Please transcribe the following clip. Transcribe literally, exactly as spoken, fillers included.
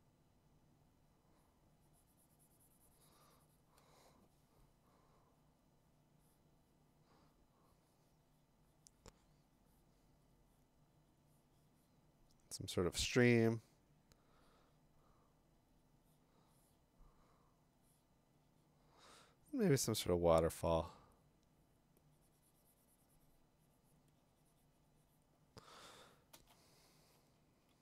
Some sort of stream. Maybe some sort of waterfall.